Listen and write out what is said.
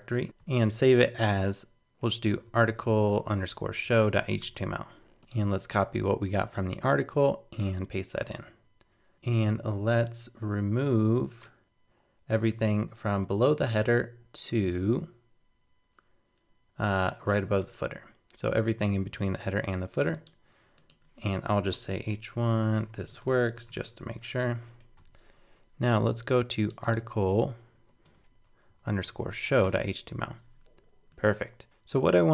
directory and save it as, we'll just do article_show.html. And let's copy what we got from the article and paste that in. And let's remove everything from below the header to right above the footer. So everything in between the header and the footer. And I'll just say H1, this works just to make sure. Now let's go to article_show.html. Perfect. So what I want